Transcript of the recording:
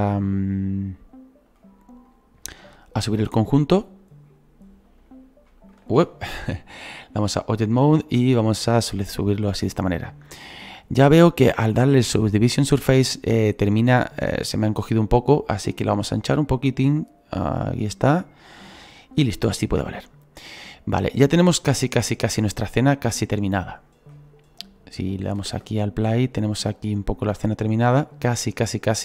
subir el conjunto. Vamos a Object Mode y vamos a subirlo así de esta manera. Ya veo que al darle el Subdivision Surface se me han cogido un poco, así que lo vamos a anchar un poquitín. Ahí está. Y listo, así puede valer. Vale, ya tenemos casi nuestra escena casi terminada. Si le damos aquí al play, tenemos aquí un poco la escena terminada, casi.